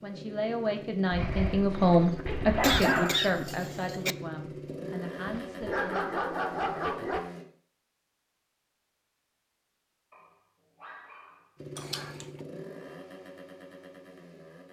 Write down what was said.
When she lay awake at night thinking of home, a cricket would chirp outside the wigwam, and a hand slipped in her.